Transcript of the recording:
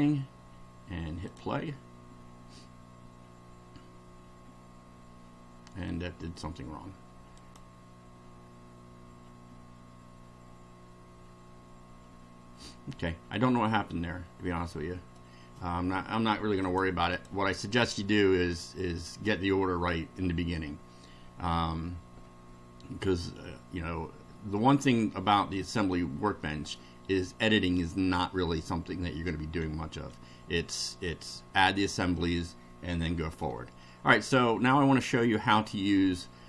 and hit play, and that did something wrong. Okay, I don't know what happened there, to be honest with you. I'm not really going to worry about it. What I suggest you do is get the order right in the beginning, because you know, the one thing about the assembly workbench is editing is not really something that you're going to be doing much of. It's add the assemblies and then go forward. All right, so now I want to show you how to use